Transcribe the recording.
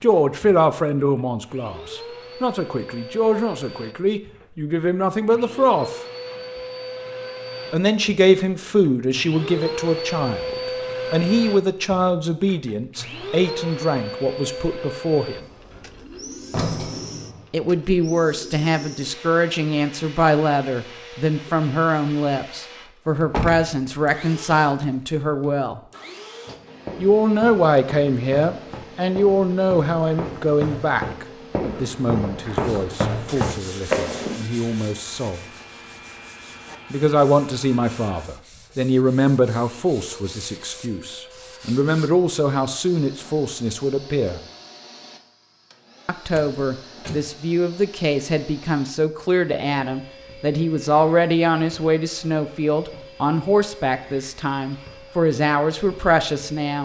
George, fill our friend Ormond's glass. Not so quickly, George, not so quickly. You give him nothing but the froth. And then she gave him food as she would give it to a child, and he, with a child's obedience, ate and drank what was put before him. It would be worse to have a discouraging answer by letter than from her own lips, for her presence reconciled him to her will. You all know why I came here, and you all know how I'm going back. At this moment his voice faltered a little, and he almost sobbed. Because I want to see my father. Then he remembered how false was this excuse, and remembered also how soon its falseness would appear. In October, this view of the case had become so clear to Adam that he was already on his way to Snowfield, on horseback this time, for his hours were precious now.